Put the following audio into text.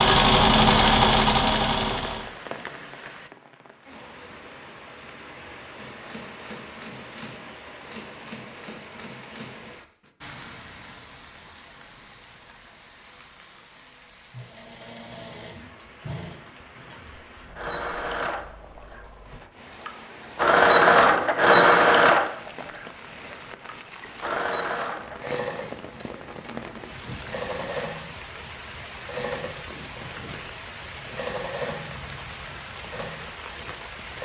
(no speech)